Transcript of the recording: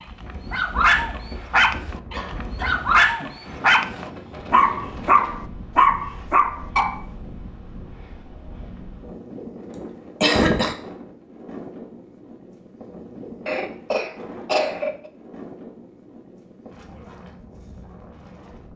(no speech)